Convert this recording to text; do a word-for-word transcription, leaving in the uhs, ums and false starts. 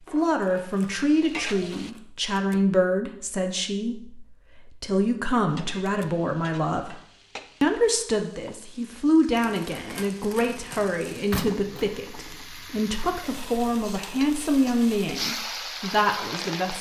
"Flutter from tree to tree, chattering bird," said she, "till you come to Ratibor, my love." He understood this. He flew down again in a great hurry into the thicket, and took the form of a handsome young man. That was the best